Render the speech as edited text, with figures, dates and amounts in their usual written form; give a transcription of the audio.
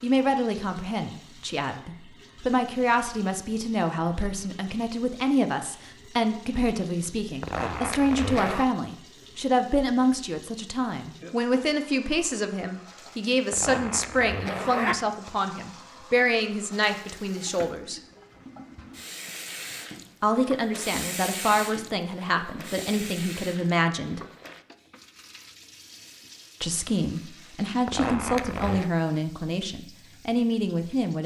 You may readily comprehend, she added, but my curiosity must be to know how a person unconnected with any of us, and, comparatively speaking, a stranger to our family, should have been amongst you at such a time. When within a few paces of him, he gave a sudden spring and flung himself upon him, burying his knife between his shoulders. All he could understand was that a far worse thing had happened than anything he could have imagined. To scheme, and had she consulted only her own inclination, any meeting with him would